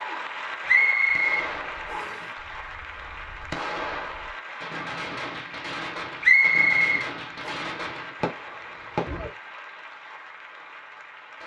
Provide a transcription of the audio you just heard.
(no speech)